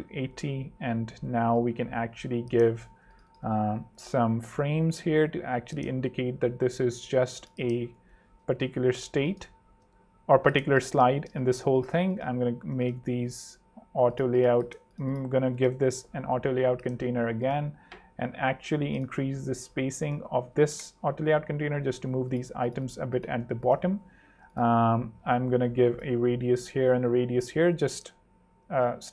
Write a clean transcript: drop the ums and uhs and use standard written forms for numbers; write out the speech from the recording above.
80, and now we can actually give some frames here to actually indicate that this is just a particular state or particular slide in this whole thing. I'm going to make these auto layout. I'm going to give this an auto layout container again and actually increase the spacing of this auto layout container just to move these items a bit at the bottom. I'm going to give a radius here and a radius here, just